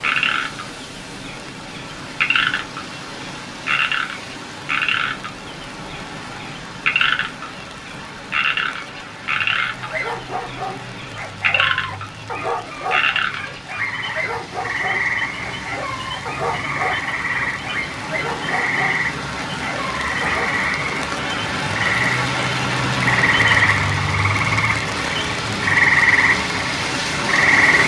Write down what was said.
(no speech)